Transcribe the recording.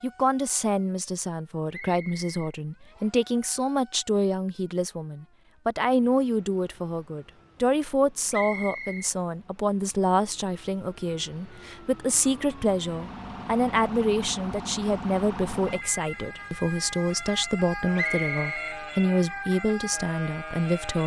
"You condescend, Mr. Sanford," cried Mrs. Horton, "in taking so much to a young heedless woman. But I know you do it for her good." Dorriforth saw her concern upon this last trifling occasion with a secret pleasure and an admiration that she had never before excited. Before his toes touched the bottom of the river, and he was able to stand up and lift her